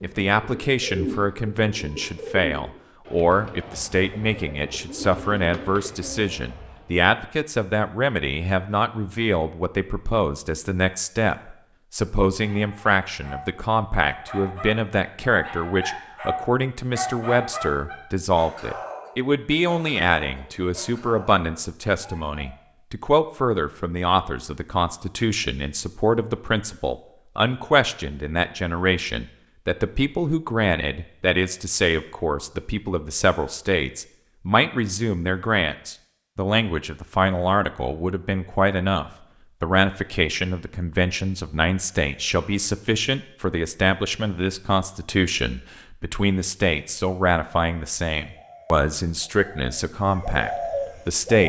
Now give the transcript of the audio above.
If the application for a convention should fail, or if the state making it should suffer an adverse decision, the advocates of that remedy have not revealed what they proposed as the next step, supposing the infraction of the compact to have been of that character which, according to Mr. Webster, dissolved it. It would be only adding to a superabundance of testimony to quote further from the authors of the Constitution in support of the principle, unquestioned in that generation, that the people who granted, that is to say, of course, the people of the several states, might resume their grants. The language of the final article would have been quite enough. The ratification of the conventions of 9 states shall be sufficient for the establishment of this Constitution between the states so ratifying the same. Was in strictness a compact. The states